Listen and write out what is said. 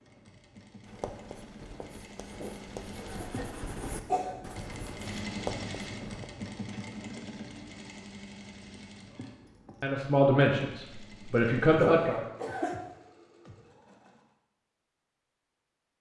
And of small dimensions. But if you cut the hut guard,